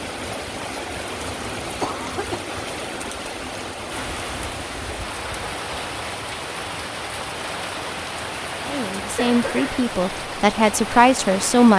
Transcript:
The same 3 people that had surprised her so much.